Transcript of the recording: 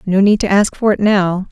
No need to ask for it now.